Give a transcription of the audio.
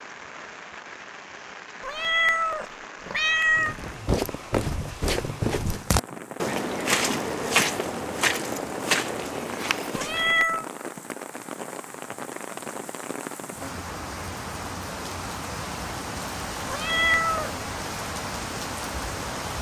(no speech)